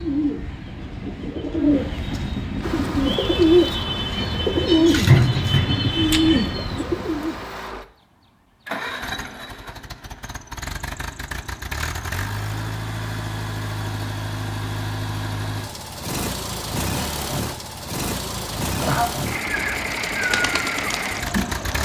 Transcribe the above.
(no speech)